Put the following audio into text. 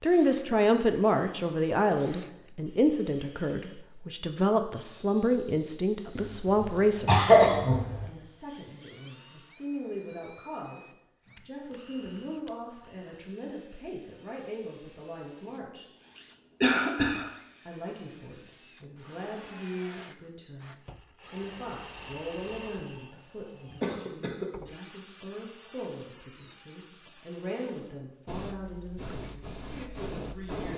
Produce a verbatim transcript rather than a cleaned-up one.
During this triumphant march over the island, an incident occurred which developed the slumbering instinct of the swamp racer. In a second, as it were, and seemingly without cause, Jeff was seen to move off at a tremendous pace at right angles with the line of march. I like you for it, and am glad to do you a good turn. And the fox rolled on the ground a foot from the trees and got his fur full of the prickly twigs and ran with them far out into the country.